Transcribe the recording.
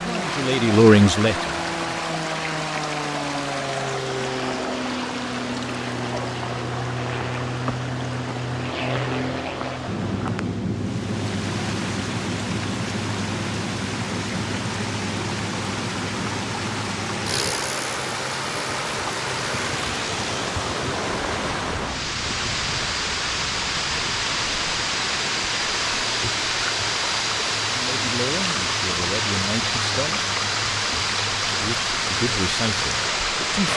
To Lady Loring's letter. Good recital.